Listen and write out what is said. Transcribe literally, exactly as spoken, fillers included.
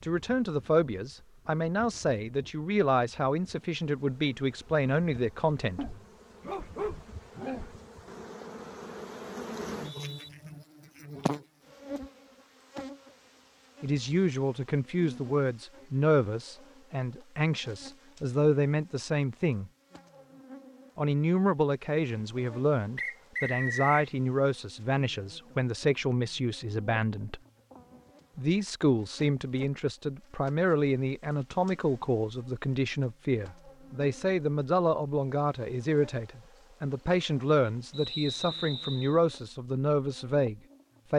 To return to the phobias, I may now say that you realize how insufficient it would be to explain only their content. It is usual to confuse the words nervous and anxious as though they meant the same thing. On innumerable occasions we have learned that anxiety neurosis vanishes when the sexual misuse is abandoned. These schools seem to be interested primarily in the anatomical cause of the condition of fear. They say the medulla oblongata is irritated, and the patient learns that he is suffering from neurosis of the nervus vague,